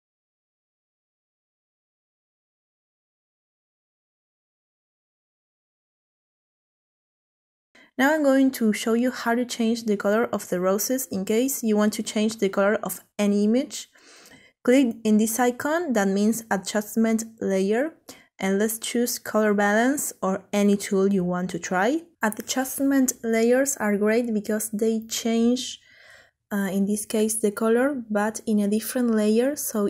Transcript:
Now I'm going to show you how to change the color of the roses in case you want to change the color of any image. Click in this icon that means adjustment layer, and let's choose color balance or any tool you want to try. Adjustment layers are great because they change in this case the color, but in a different layer, so